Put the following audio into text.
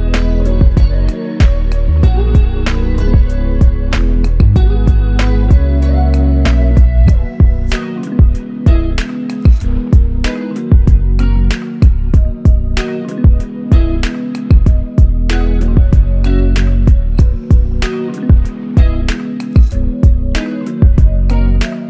(no speech)